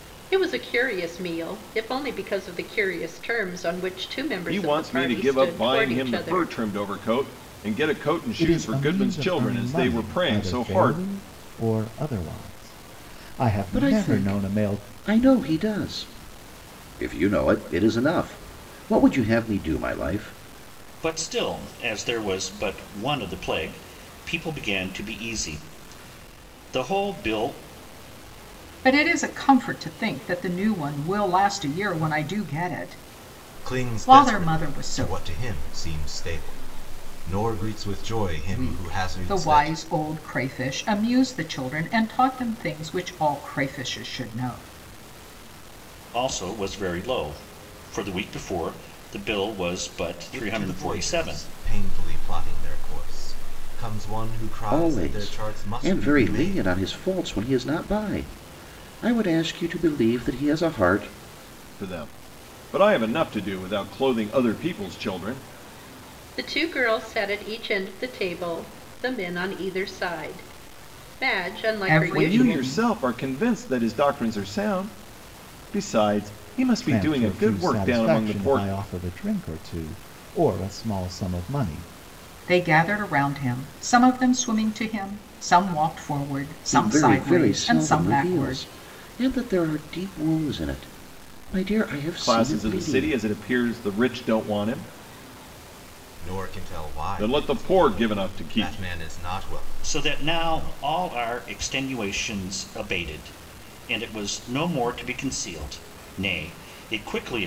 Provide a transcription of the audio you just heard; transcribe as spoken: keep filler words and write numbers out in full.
It was a curious meal, if only because of the curious terms on which two members of the party stood toward each other. He wants me to give up buying him the fur-trimmed overcoat and get a coat and shoes for Goodman's children as they were praying so hard. Or otherwise. I have but never I think, known a male... I know he does. If you know it, it is enough. What would you have me do, my life? But still, as there was but one of the plague, people began to be easy. The whole bill... But it is a comfort to think that the new one will last a year when I do get it. Clings while their mother was so... to what to him seems stable. Nor greets with joy him who hazards the wise that... old crayfish amused the children and taught them things which all crayfishes should know. Also was very low. For the week before, the bill was but three hundred forty-seven. Painfully plotting their course, comes one who cries Always. that their charts must and be very made. lenient on his faults when he is not by. I would ask you to believe that he has a heart for them. But I have enough to do without clothing other people's children. The two girls sat at each end of the table, the men on either side. Madge, unlike Every her usual... You yourself are convinced that his doctrines are sound. Besides, he must be doing a good work down among the poor. I offered a drink or two, or a small sum of money. They gathered around him, some of them swimming to him, some walked forward, some very, sideways, very and some backward. And that there are deep wounds in it. My dear, I have classes of the city, as it appears the rich don't want him. Nor can tell why. Then let the poor give enough to keep. That man is not well. So that now all our extenuations abated, and it was no more to be concealed. Nay, it quickly